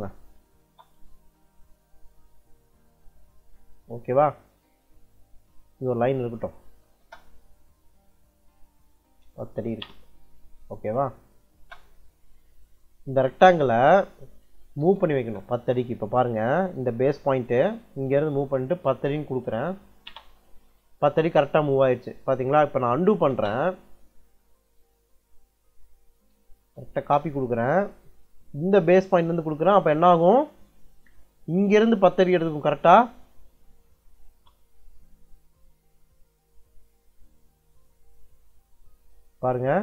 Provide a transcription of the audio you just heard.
ஓகேவா? இது ஒரு லைன் இருக்கட்டும், 10 அடி இருக்கு. ஓகேவா? இந்த ரெக்டாங்கிளை மூவ் பண்ணி வைக்கணும் 10 அடிக்கு. இப்போ பாருங்கள், இந்த பேஸ் பாயிண்ட்டு இங்கேருந்து மூவ் பண்ணிட்டு 10 அடின்னு கொடுக்குறேன். 10 அடி கரெக்டாக மூவ் ஆயிடுச்சு பார்த்தீங்களா? இப்போ நான் அன்டூ பண்ணுறேன், கரெக்டாக காப்பி கொடுக்குறேன், இந்த பேஸ் பாயிண்ட்லேருந்து கொடுக்குறேன். அப்போ என்ன ஆகும்? இங்கேருந்து 10 அடி எடுத்துக்கும் கரெக்டாக. பாருங்கள்,